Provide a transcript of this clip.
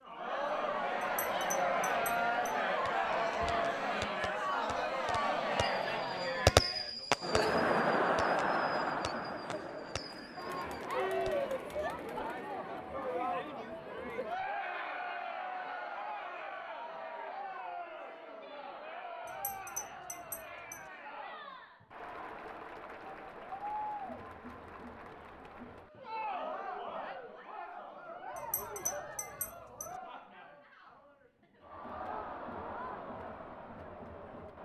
(no speech)